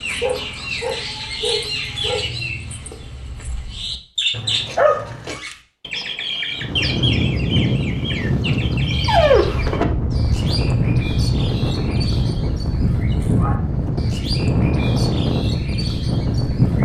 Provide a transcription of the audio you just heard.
(no speech)